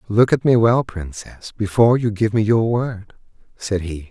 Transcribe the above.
"Look at me well, princess, before you give me your word," said he.